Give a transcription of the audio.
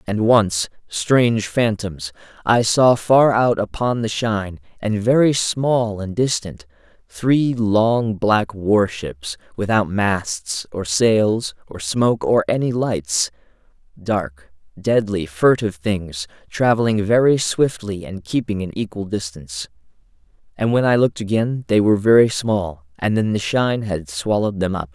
And once, strange phantoms, I saw far out upon the shine, and very small and distant, 3 long black warships, without masts, or sails, or smoke, or any lights. Dark, deadly, furtive things, traveling very swiftly and keeping an equal distance. And when I looked again, they were very small, and then the shine had swallowed them up.